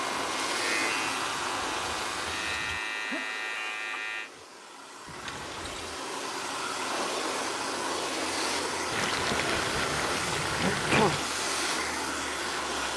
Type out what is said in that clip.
(no speech)